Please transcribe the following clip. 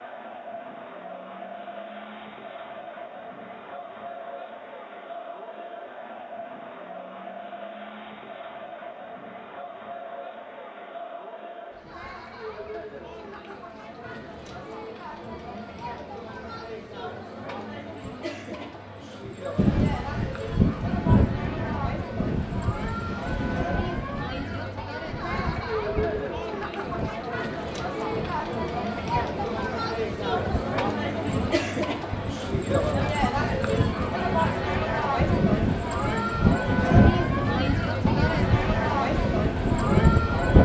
(no speech)